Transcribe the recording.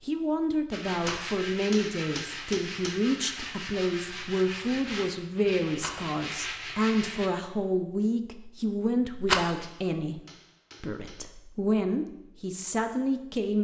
He wandered about for many days till he reached a place where food was very scarce, and for a whole week he went without any. When he suddenly came